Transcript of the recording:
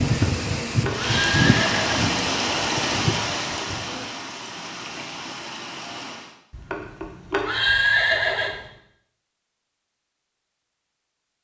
(no speech)